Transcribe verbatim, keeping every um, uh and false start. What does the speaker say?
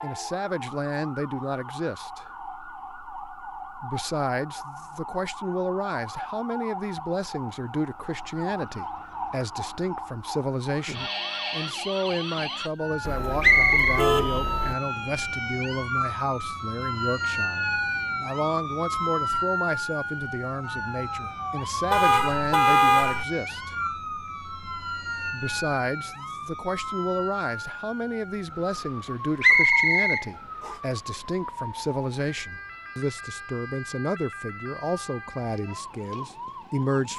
In a savage land, they do not exist. Besides, the question will arise, how many of these blessings are due to Christianity, as distinct from civilization? And so, in my trouble, as I walked up and down the oak-paneled vestibule of my house there in Yorkshire, I longed once more to throw myself into the arms of nature. In a savage land, they do not exist. Besides, the question will arise, how many of these blessings are due to Christianity, as distinct from civilization? This disturbance, another figure, also clad in skins, emerged